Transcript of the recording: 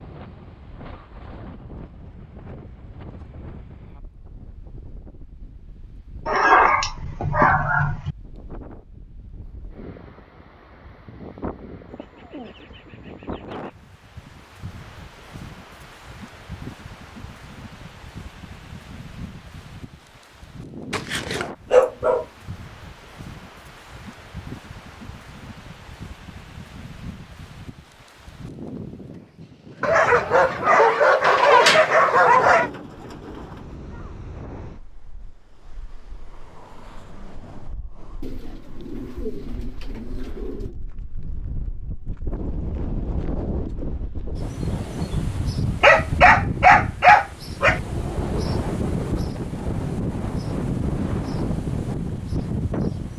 (no speech)